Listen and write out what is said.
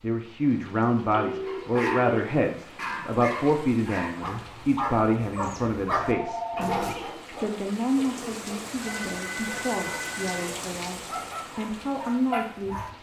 They were huge, round bodies, or rather heads, about 4 feet in diameter, each body having in front of it a face. And how unlikely